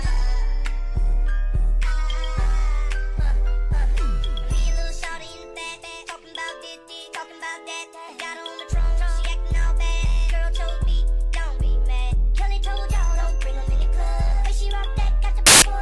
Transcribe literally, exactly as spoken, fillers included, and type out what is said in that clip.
(no speech)